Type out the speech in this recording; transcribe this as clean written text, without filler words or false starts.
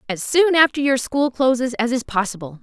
as soon after your school closes as is possible.